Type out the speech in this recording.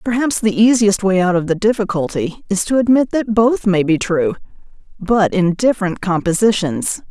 Perhaps the easiest way out of the difficulty is to admit that both may be true, but in different compositions.